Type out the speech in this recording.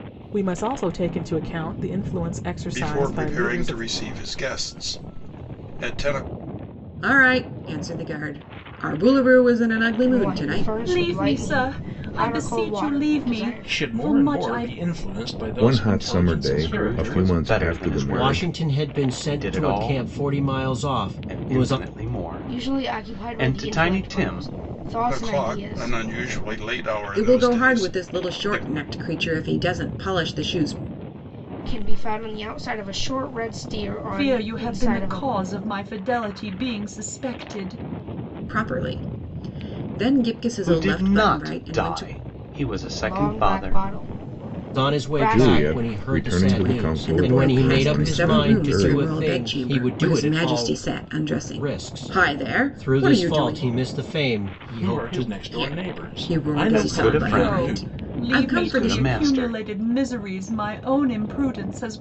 We must also take into account the influence exercised before preparing to receive his guests. At 10 o'clock. All right, answered the guard. Our Boolooroo was in an ugly mood tonight. Leave me, sir. I beseech you, leave me. Should more and more be influenced by those. One hot summer day, a few months after the marriage, Washington had been sent to a camp 40 miles off. It was more. Usually occupied by the Tiny Tim. Thoughts and ideas. An unusually late hour. It will go hard with this little short-necked creature if he doesn't polish the shoes. Can be found on the outside of a short red steer or fear you have been the cause of my fidelity being suspected. Properly. Then Gipkus' old left button right and went to... He was a second father. On his way back when he heard the sad news, and when he made up his mind to do a thing, he would do it at all. His Majesty sat undressing. Risks. Hi there. Through this fault, he missed the fame he hoped to next door neighbors. He roared as he saw by night. I've come for the accumulated miseries my own imprudence has